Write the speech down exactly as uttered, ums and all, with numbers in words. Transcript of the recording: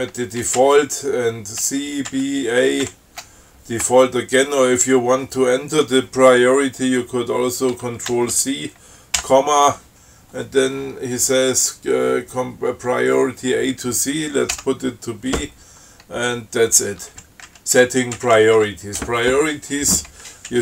the default and C B A default again, or if you want to enter the priority you could also control C, comma, and then he says uh, priority A to C, let's put it to B, and that's it. Setting priorities. Priorities